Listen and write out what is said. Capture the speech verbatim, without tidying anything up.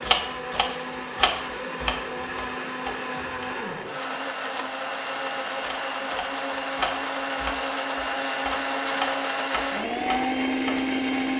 (no speech)